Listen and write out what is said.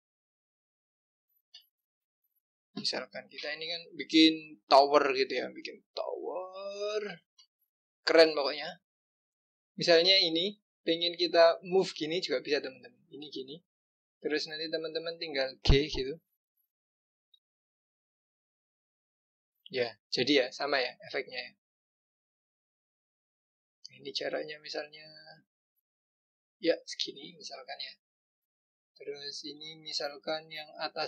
Misalkan kita ini kan bikin tower gitu ya, bikin tower keren pokoknya. Misalnya ini pengen kita move gini juga bisa teman-teman. Ini gini. Terus nanti teman-teman tinggal G gitu. Ya, jadi ya sama ya efeknya ya. Ini caranya misalnya ya segini misalkan ya. Terus ini misalkan yang atas